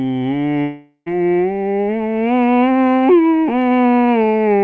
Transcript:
(no speech)